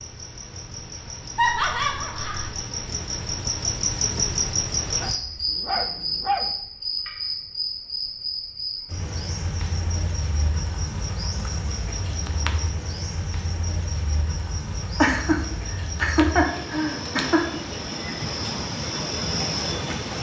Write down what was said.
(no speech)